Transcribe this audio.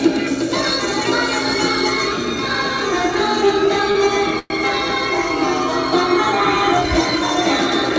(no speech)